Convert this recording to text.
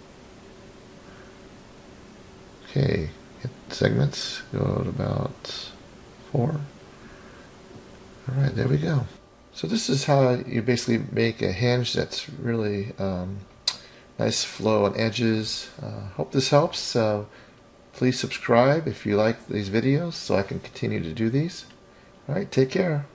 Okay, hit segments, go at about 4. Alright, there we go. So this is how you basically make a hinge that's really nice flow on edges. Hope this helps. So please subscribe if you like these videos so I can continue to do these. Alright, take care.